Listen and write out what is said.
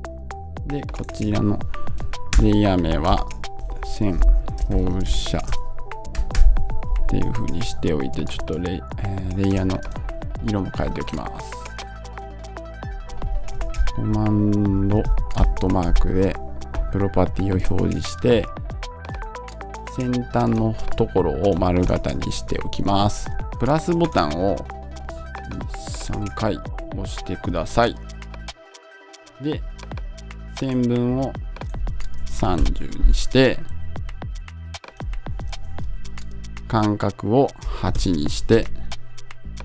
でこちらのレイヤー名は線放射っていう風にしておいて、ちょっとレイヤーの色も変えておきます。コマンド@でプロパティを表示して、先端のところを丸型にしておきます。プラスボタンを3回押してください。で、線分を30にして、間隔を8にして、